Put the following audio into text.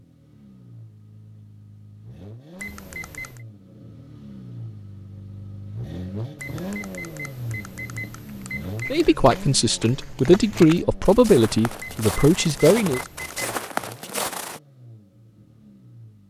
May be quite consistent with a degree of probability that the approach is very near.